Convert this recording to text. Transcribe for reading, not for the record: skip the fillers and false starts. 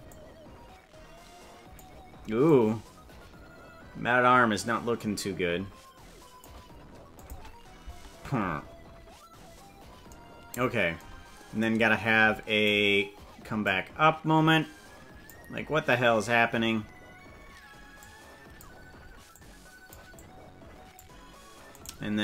Ooh. That arm is not looking too good. Okay. And then gotta have a come back up moment. Like, what the hell is happening?